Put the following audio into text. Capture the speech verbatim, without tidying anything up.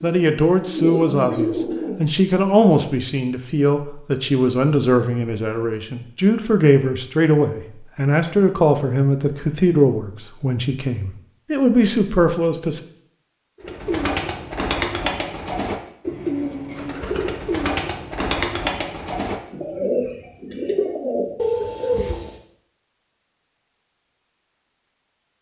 That he adored Sue was obvious, and she could almost be seen to feel that she was undeserving in his adoration. Jude forgave her straight away, and asked her to call for him at the Cathedral Works when she came. It would be superfluous to say